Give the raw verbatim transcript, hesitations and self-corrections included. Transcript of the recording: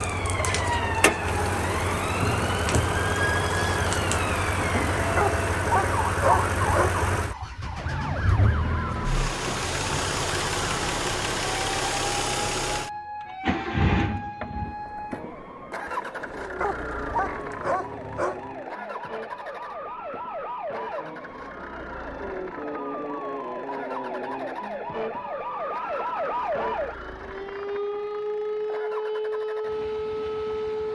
(no speech)